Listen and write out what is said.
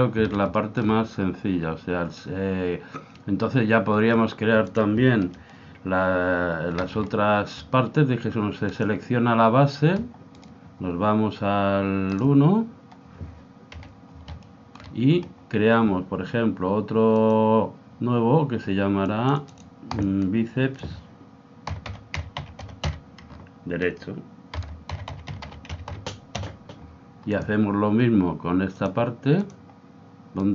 que es la parte más sencilla, o sea, entonces ya podríamos crear también las otras partes. Dijésemos, se selecciona la base, nos vamos al 1 y creamos, por ejemplo, otro nuevo que se llamará bíceps derecho, y hacemos lo mismo con esta parte.